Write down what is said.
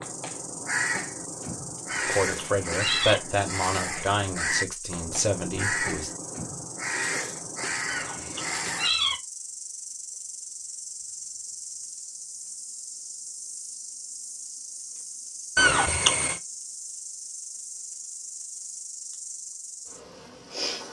Porter Frederick, that monarch dying in 1670 was